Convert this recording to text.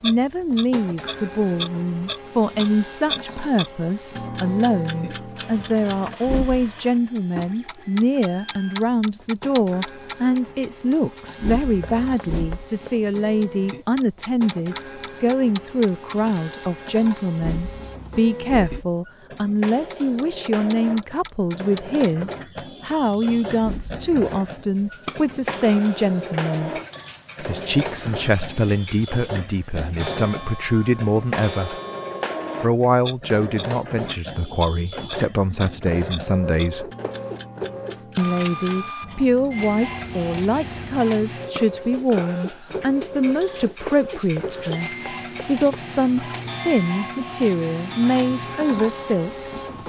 Never leave the ballroom for any such purpose alone, as there are always gentlemen near and round the door, and it looks very badly to see a lady unattended going through a crowd of gentlemen. Be careful, unless you wish your name coupled with his, how you dance too often with the same gentleman. His cheeks and chest fell in deeper and deeper, and his stomach protruded more than ever. For a while Joe did not venture to the quarry, except on Saturdays and Sundays. Ladies, pure white or light colours should be worn, and the most appropriate dress is of some thin material made over silk,